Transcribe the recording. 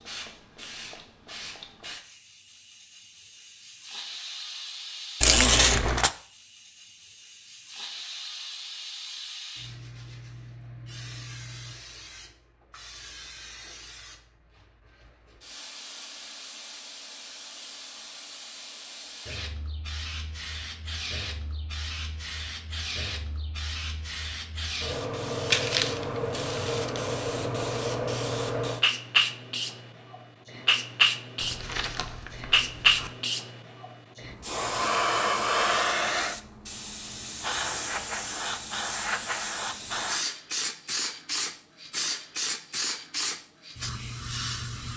(no speech)